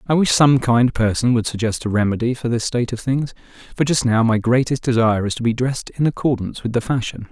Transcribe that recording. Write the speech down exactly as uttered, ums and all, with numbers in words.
I wish some kind person would suggest a remedy for this state of things, for just now my greatest desire is to be dressed in accordance with the fashion.